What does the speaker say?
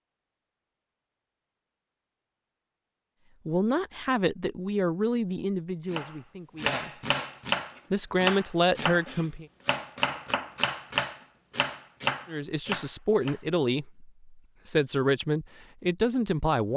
will not have it that we are really the individuals we think we are. Miss Grammont let her companions. It's just a sport in Italy, said Sir Richmond. It doesn't imply